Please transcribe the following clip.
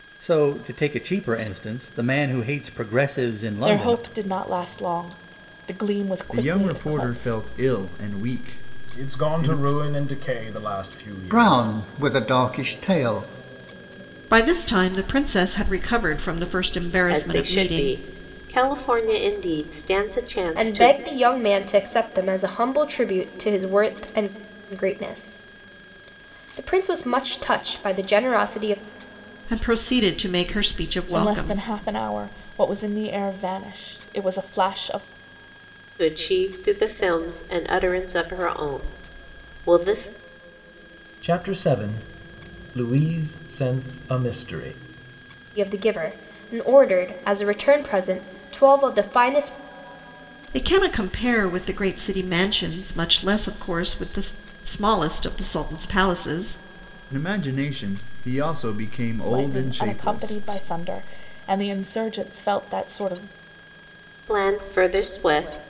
So, to take a cheaper instance, the man who hates progressives in London... Their hope did not last long. The gleam was quickly... The young reporter felt ill and weak. It's gone to ruin and decay the last few years. Brown, with a darkish tail. By this time, the princess had recovered from the first embarrassment of meeting. California indeed stands a chance and begged the young man to accept them as a humble tribute to his worth and greatness. The prince was much touched by the generosity of... and proceeded to make her speech of welcome. In less than half an hour, what was in the air vanished. It was a flash of... to achieve through the films an utterance of her own. Will this... Chapter 7. Louise Scents a Mystery. ...of the giver, and ordered, as a return present, 12 of the finest... It cannot compare with the great city mansions, much less, of course, with the smallest of the Sultan's palaces. In imagination, he also became old and shapeless. Unaccompanied by thunder, and the insurgents felt that sort of... land furthest west,